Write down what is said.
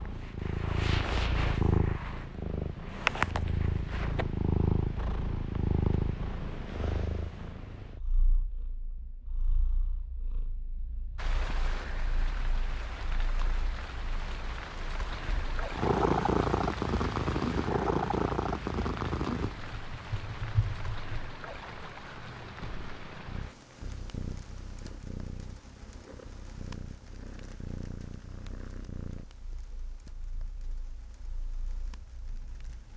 (no speech)